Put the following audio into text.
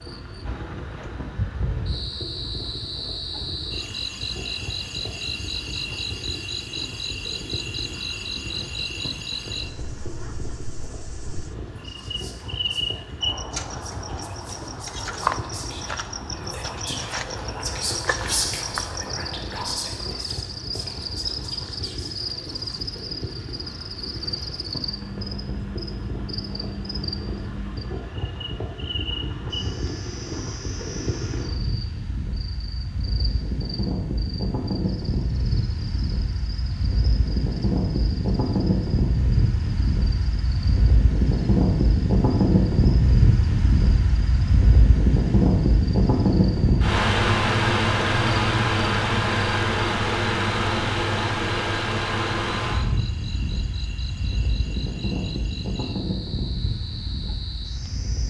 (no speech)